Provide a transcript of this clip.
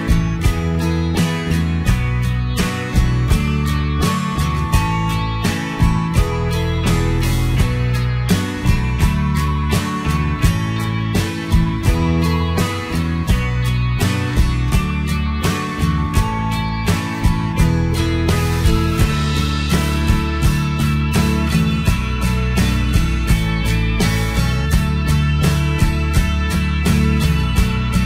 (no speech)